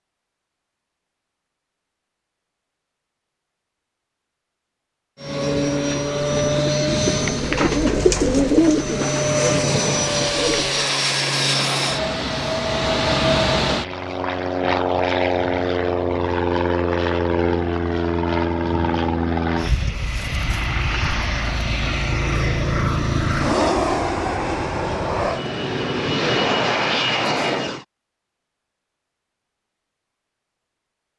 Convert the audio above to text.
(no speech)